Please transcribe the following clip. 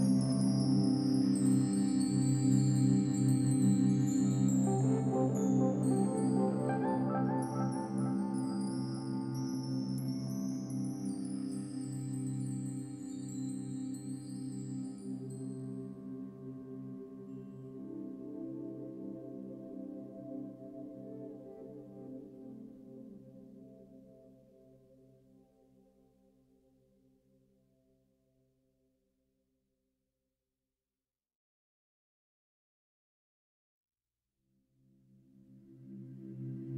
(no speech)